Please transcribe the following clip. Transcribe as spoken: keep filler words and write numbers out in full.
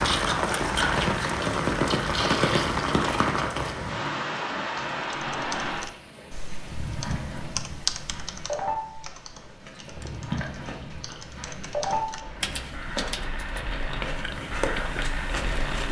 (no speech)